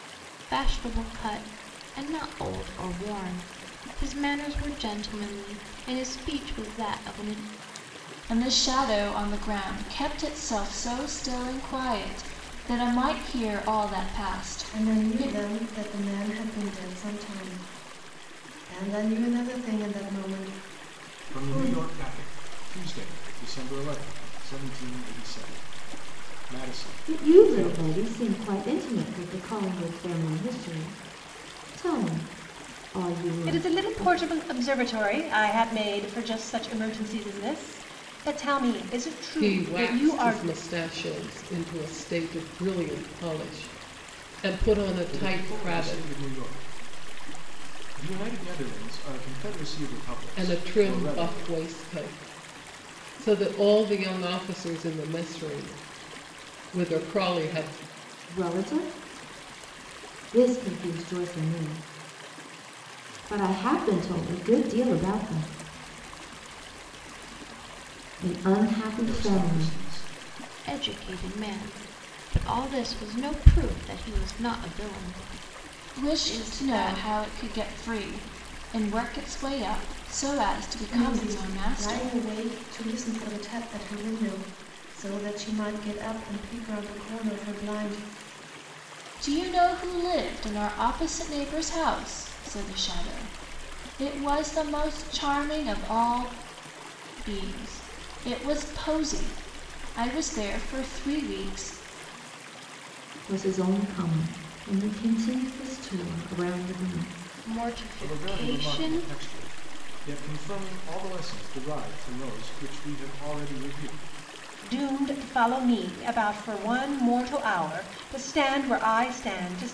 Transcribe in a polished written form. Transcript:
fashionable cut, and not old or worn. His manners were gentlemanly, and his speech was that of an and the shadow on the ground kept itself so still and quiet that I might hear all that passed. And I knew then that the man had been dead some time. And I knew another thing in that moment. From the New York Packet, Tuesday, December 11th, 1787. Madison. But you, little lady, seem quite intimate with the Collingwood family history. Tell me, are you... It is a little portable observatory I have made for just such emergencies as this. But tell me, is it true that you are... He waxed his mustaches into a state of brilliant polish and put on a tight cravat. The United Netherlands are a confederacy of republics. And a trim buff waistcoat, so that all the young officers in the mess room, whither Crawley had... Relative? This confused Joyce and me. But I have been told a good deal about them. An unhappy family. Educated man. But all this was no proof that he was not a villain. Wished to know how it could get free and work its way up so as to become its own master. Lying awake to listen for the tap at her window, so that she might get up and peek round the corner of her blind. Do you know who lived in our opposite neighbor's house? Said the shadow. It was the most charming of all beings. It was Posy. I was there for 3 weeks. Was his own comment when we continued this tour around the room. Mortification. Yet confirming all the lessons derived from those which we have already reviewed. Doomed to follow me about for one mortal hour, to stand where I stand, to